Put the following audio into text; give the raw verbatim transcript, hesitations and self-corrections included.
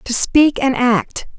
To speak and act.